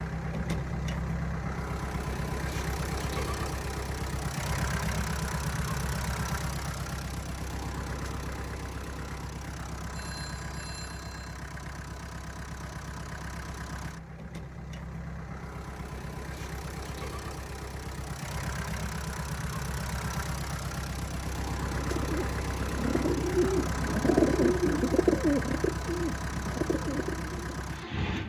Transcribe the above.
(no speech)